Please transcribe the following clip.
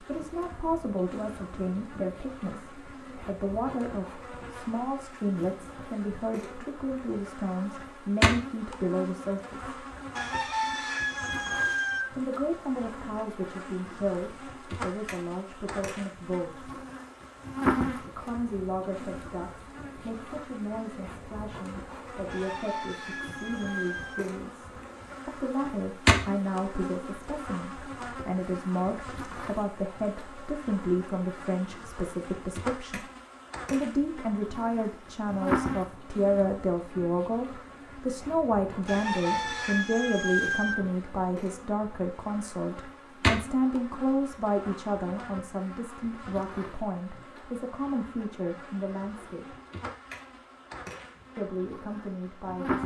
It is not possible to ascertain their thickness, but the water of small streamlets can be heard trickling through the stones many feet below the surface. In the great number of cows which have been killed, there is a large proportion of wolves. Clumsy loggerhead ducks make such a noise and splashing that the effect is exceedingly curious. Of the latter, I now possess a specimen, and it is marked about the head differently from the French specific description. In the deep and retired channels of Tierra del Fuego, the snow-white gander, invariably accompanied by his darker consort, and standing close by each other on some distant rocky point, is a common feature in the landscape. Accompanied by his